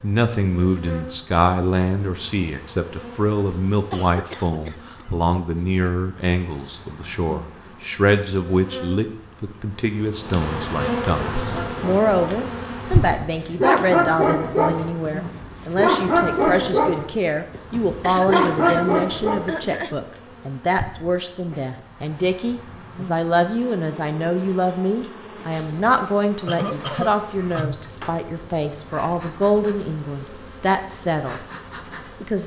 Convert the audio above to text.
Nothing moved in sky, land, or sea except a frill of milk-white foam along the nearer angles of the shore, shreds of which licked the contiguous stones like tongues. Moreover, come back, Binky, that red dog isn't going anywhere. Unless you take precious good care, you will fall under the damnation of the checkbook, and that's worse than death. And Dickie, as I love you and as I know you love me, I am not going to let you cut off your nose to spite your face for all the gold in England. That's settled. Because